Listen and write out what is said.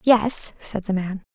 "Yes," said the man.